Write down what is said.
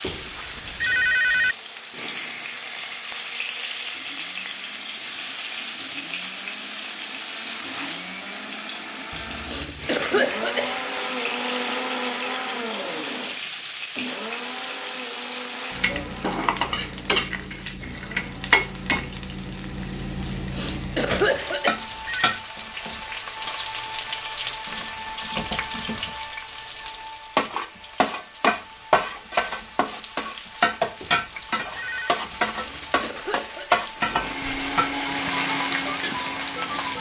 (no speech)